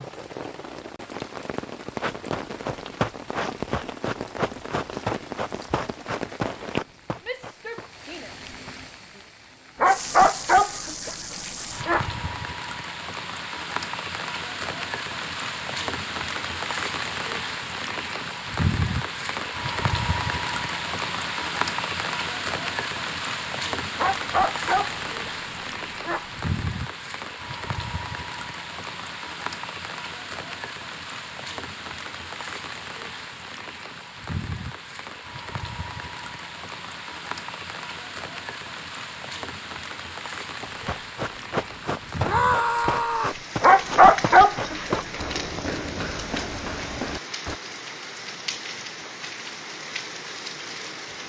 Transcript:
(no speech)